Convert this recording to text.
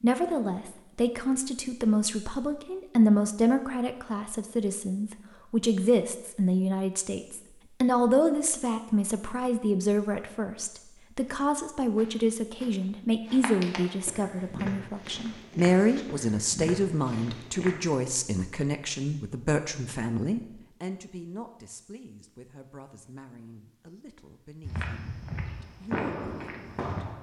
Nevertheless, they constitute the most Republican and the most Democratic class of citizens which exists in the United States. And although this fact may surprise the observer at first, the causes by which it is occasioned may easily be discovered upon reflection. Mary was in a state of mind to rejoice in a connection with the Bertram family, and to be not displeased with her brother's marrying a little beneath him. You are right.